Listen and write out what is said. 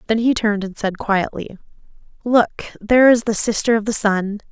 Then he turned and said quietly, "Look, there is the sister of the sun,